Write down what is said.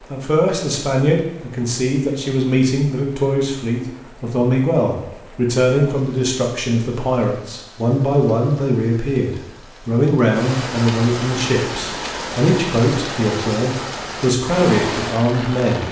At first, the Spaniard had conceived that she was meeting the victorious fleet of Don Miguel, returning from the destruction of the pirates. One by one they reappeared, rowing round and away from the ships, and each boat, he observed, was crowded with armed men.